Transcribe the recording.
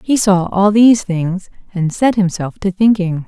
He saw all these things and set himself to thinking.